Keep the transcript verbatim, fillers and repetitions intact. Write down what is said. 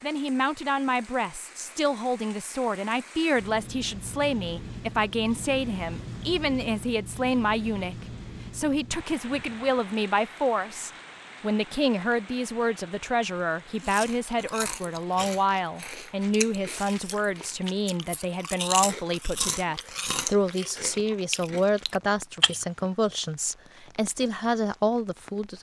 Then he mounted on my breast, still holding the sword, and I feared lest he should slay me if I gainsayed him, even as he had slain my eunuch. So he took his wicked will of me by force. When the king heard these words of the treasurer, he bowed his head earthward a long while, and knew his son's words to mean that they had been wrongfully put to death. Through this series of world catastrophes and convulsions, and still had all the food